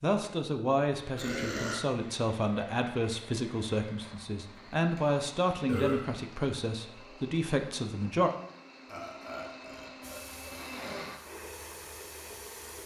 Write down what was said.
Thus does a wise peasantry console itself under adverse physical circumstances, and by a startling democratic process, the defects of the majority.